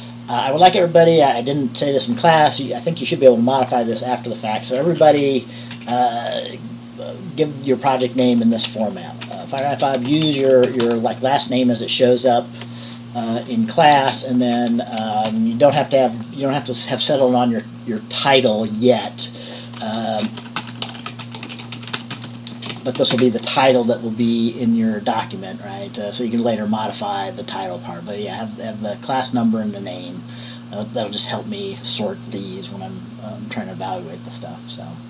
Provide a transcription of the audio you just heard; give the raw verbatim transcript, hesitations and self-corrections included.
Uh, I would like everybody, I didn't say this in class, I think you should be able to modify this after the fact, so everybody uh, give your project name in this format. Uh, five ninety-five, use your, your like last name as it shows up uh, in class, and then um, you don't have to have you don't have to have settled on your, your title yet. Um, but this will be the title that will be in your document, right? Uh, so you can later modify the title part. But yeah, have, have the class number and the name. Uh, that'll just help me sort these when I'm um, trying to evaluate the stuff. So.